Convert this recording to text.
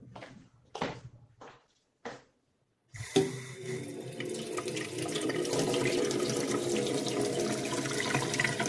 (no speech)